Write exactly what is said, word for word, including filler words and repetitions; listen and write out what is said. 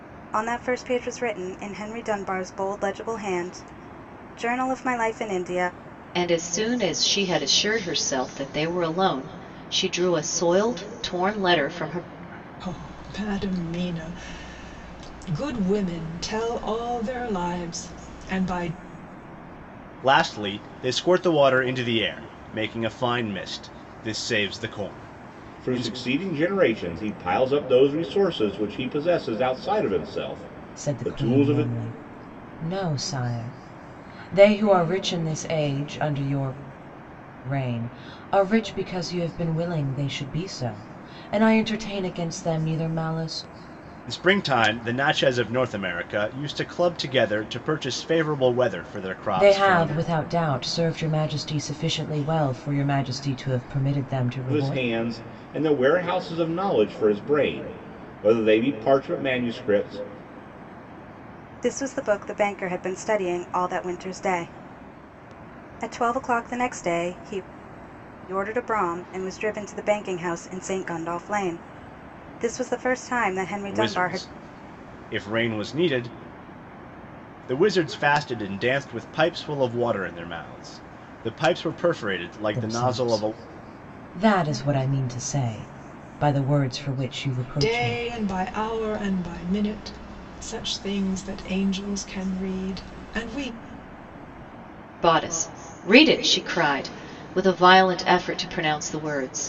On that first page was written, in Henry Dunbar's bold, legible hand, "Journal of my life in India." And as soon as she had assured herself that they were alone, she drew a soiled, torn letter from her... Oh, Madam Mina, good women tell all their lives, and by... Lastly, they squirt the water into the air, making a fine mist. This saves the corn. For succeeding generations, he piles up those resources which he possesses outside of himself. Said the, the tools of it. No, sire. They who are rich in this age, under your reign, are rich because you have been willing they should be so, and I entertain against them neither malice. In springtime, the Natchez of North America used to club together to purchase favorable weather for their crops. They have, from... without doubt, served your Majesty sufficiently well for your Majesty to have permitted them to reward his hands and the warehouses of knowledge for his brain, whether they be parchment manuscripts. This was the book the banker had been studying all that winter's day. At twelve o'clock the next day, he ordered a brougham and was driven to the banking house in Saint Gundolph Lane. This was the first time that Henry Dunbar had... If rain was needed, the wizards fasted and danced with pipes full of water in their mouths. The pipes were perforated like Themselves. the nozzle of a... That is what I mean to say, by the words for which you reproach me. Day and by hour and by minute, such things that angels can read, and we... Bodice, read it, she cried, with a violent effort to pronounce the words.